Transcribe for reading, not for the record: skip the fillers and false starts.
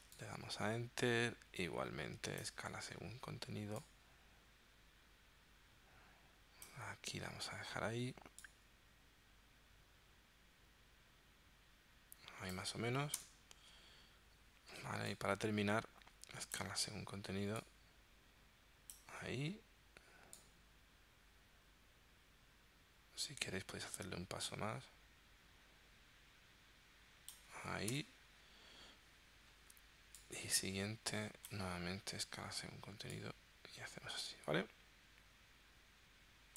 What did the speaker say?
Le damos a Enter, igualmente escala según contenido. Aquí la vamos a dejar ahí. Ahí más o menos. Vale, y para terminar, escala según contenido. Ahí. Si queréis podéis hacerle un paso más. Ahí. Y siguiente, nuevamente escala según contenido. Y hacemos así, ¿vale?